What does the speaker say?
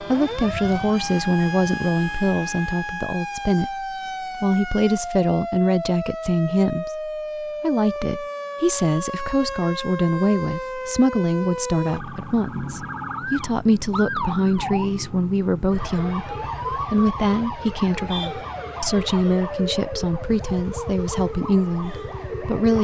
I looked after the horses when I wasn't rolling pills on top of the old spinet, while he played his fiddle and Red Jacket sang hymns. I liked it. He says if Coast Guards were done away with, smuggling would start up at once. You taught me to look behind trees when we were both young, and with that he cantered off, searching American ships on pretense they was helping England, but really